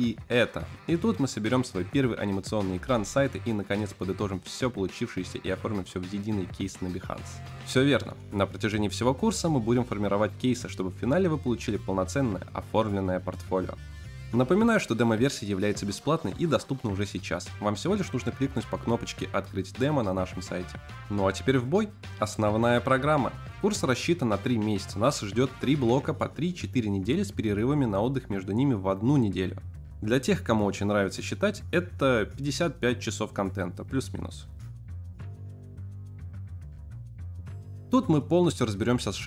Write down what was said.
и это. И тут мы соберем свой первый анимационный экран сайта и наконец подытожим все получившееся и оформим все в единый кейс на Behance. Все верно. На протяжении всего курса мы будем формировать кейсы, чтобы в финале вы получили полноценное оформленное портфолио. Напоминаю, что демо-версия является бесплатной и доступна уже сейчас. Вам всего лишь нужно кликнуть по кнопочке «Открыть демо» на нашем сайте. Ну а теперь в бой. Основная программа. Курс рассчитан на 3 месяца. Нас ждет 3 блока по 3-4 недели с перерывами на отдых между ними в 1 неделю. Для тех, кому очень нравится считать, это 55 часов контента, плюс-минус. Тут мы полностью разберемся с